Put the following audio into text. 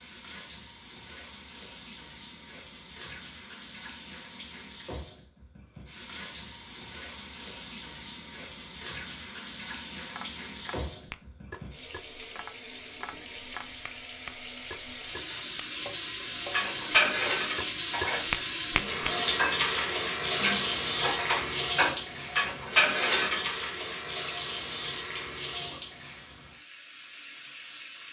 (no speech)